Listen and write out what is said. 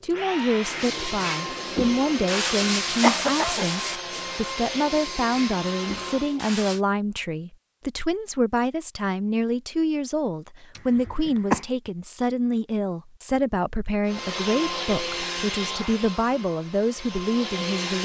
2 more years slipped by, when one day during the king's absence, the stepmother found Dotterine sitting under a lime tree. The twins were by this time nearly 2 years old, when the queen was taken suddenly ill, set about preparing a great book which was to be the Bible of those who believed in his religion.